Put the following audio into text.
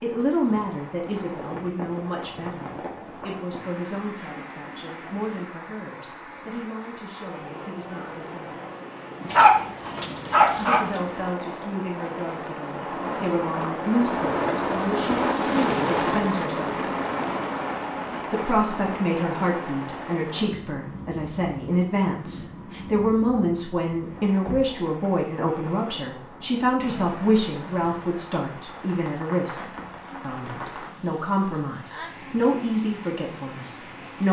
It little mattered that Isabel would know much better. It was for his own satisfaction, more than for hers, that he longed to show her he was not dishonoured. Isabel fell to smoothing her gloves again. They were long, loose gloves, in which she could freely expend herself. The prospect made her heart beat and her cheeks burn, as I say, in advance. There were moments when, in her wish to avoid an open rupture, she found herself wishing Ralph would start, even at a risk. No compromise, no easy forgetfulness, no